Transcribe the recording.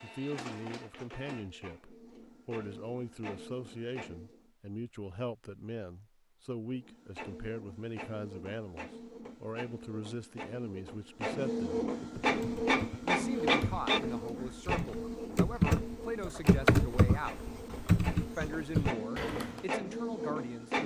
He feels the need of companionship, for it is only through association and mutual help that men, so weak as compared with many kinds of animals, are able to resist the enemies which beset them. We seem to be caught in a hopeless circle. However, Plato suggested a way out. Defenders in war, its internal guardians